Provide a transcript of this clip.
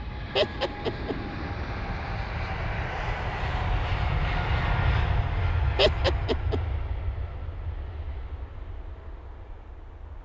(no speech)